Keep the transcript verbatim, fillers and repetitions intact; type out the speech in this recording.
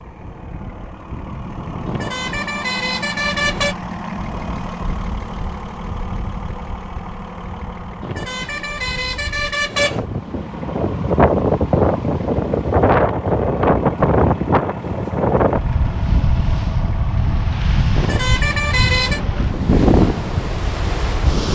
(no speech)